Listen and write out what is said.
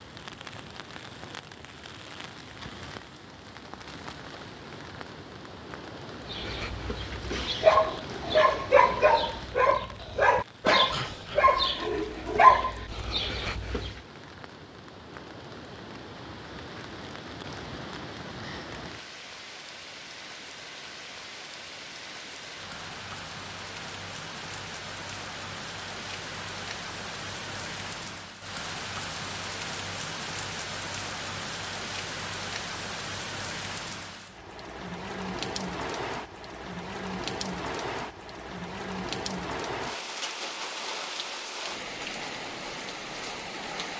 (no speech)